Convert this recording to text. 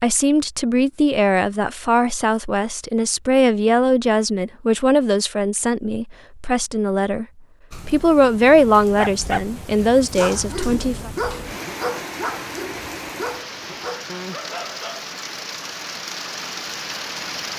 I seemed to breathe the air of that far southwest in a spray of yellow jasmine which one of those friends sent me, pressed in a letter. People wrote very long letters then, in those days of 25...